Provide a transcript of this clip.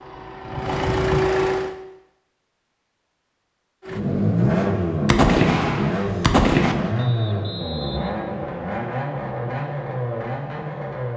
(no speech)